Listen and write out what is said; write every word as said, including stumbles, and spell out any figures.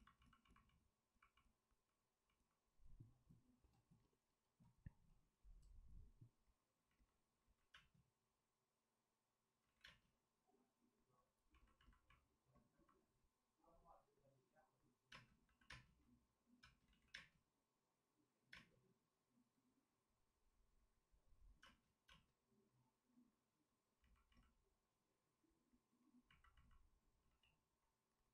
(no speech)